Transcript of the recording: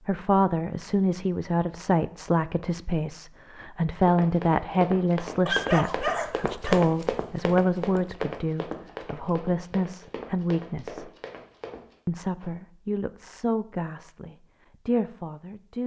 Her father, as soon as he was out of sight, slackened his pace, and fell into that heavy, listless step which told, as well as words could do, of hopelessness and weakness. "In supper you looked so ghastly. Dear father, do